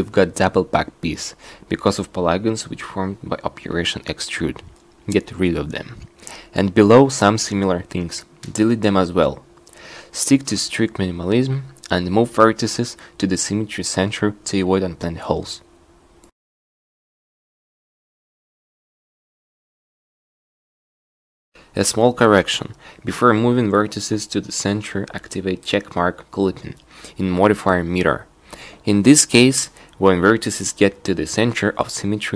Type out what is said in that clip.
we've got double back piece because of polygons which formed by operation extrude. Get rid of them. And below some similar things. Delete them as well. Stick to strict minimalism and move vertices to the symmetry center to avoid unplanned holes. A small correction. Before moving vertices to the center, activate checkmark clipping in modifier meter. In this case, when vertices get to the center of symmetry,